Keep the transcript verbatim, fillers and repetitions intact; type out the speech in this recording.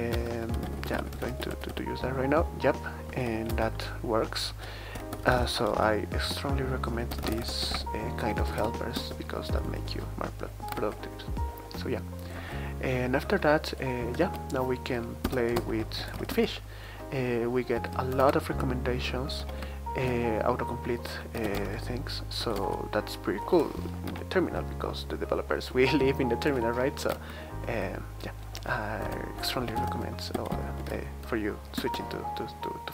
Um, yeah, I'm going to, to, to use that right now. Yep, and that works. Uh, so I strongly recommend these uh, kind of helpers because that make you more productive. So yeah, and after that, uh, yeah, now we can play with with fish. Uh, we get a lot of recommendations, uh, autocomplete uh, things, so that's pretty cool in the terminal because the developers we live in the terminal, right? So uh, yeah, I strongly recommend uh, uh, for you switching to to, to, to